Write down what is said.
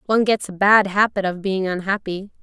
One gets a bad habit of being unhappy.